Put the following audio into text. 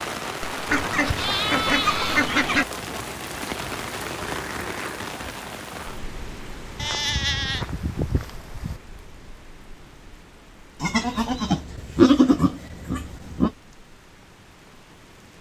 (no speech)